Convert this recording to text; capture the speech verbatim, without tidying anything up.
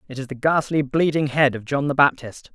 It is the ghastly bleeding head of John the Baptist.